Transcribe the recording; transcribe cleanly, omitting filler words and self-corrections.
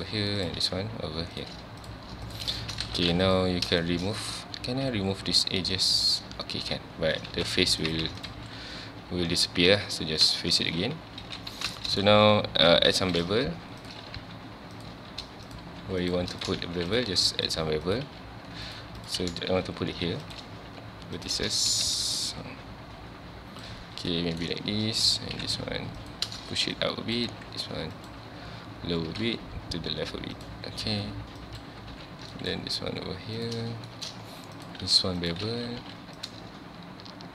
here and this one over here. Okay, now you can remove. Can I remove these edges? Okay, can, but the face will disappear, so just face it again. So now add some bevel. Where you want to put the bevel, just add some bevel. So I want to put it here, vertices. Okay, maybe like this, and this one push it out a bit, this one lower a bit, to the left a bit. Okay, then this one over here, this one bevel.